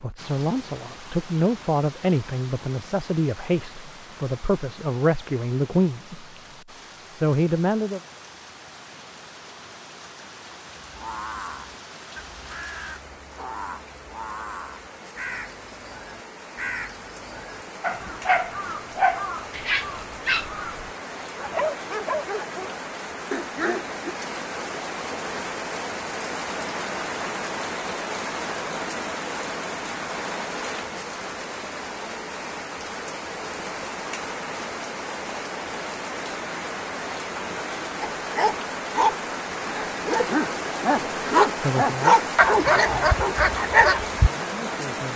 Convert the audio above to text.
But Sir Launcelot took no thought of anything but the necessity of haste for the purpose of rescuing the queen. So he demanded of